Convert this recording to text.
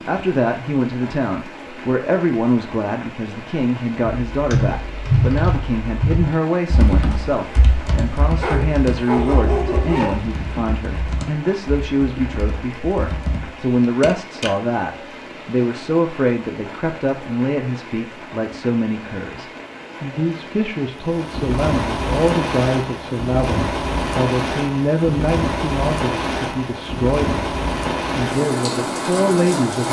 After that he went to the town, where everyone was glad because the king had got his daughter back. But now the king had hidden her away somewhere himself, and promised her hand as a reward to anyone who could find her, and this though she was betrothed before. So when the rest saw that, they were so afraid that they crept up and lay at his feet like so many curs. These fishers told Sir Lamorak all the guides of Sir Lamorak, how the king never meant King Arthur to be destroyed, and there were the 4 ladies of